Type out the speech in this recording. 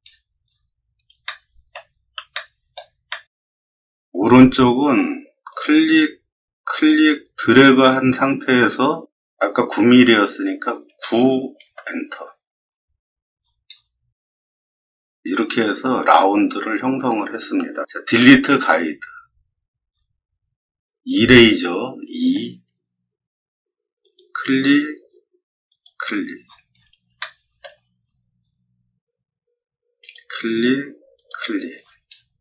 오른쪽은 클릭 드래그 한 상태에서 아까 9mm였으니까 9 엔터. 이렇게 해서 라운드를 형성을 했습니다. 자, 딜리트 가이드. 이레이저 2 클릭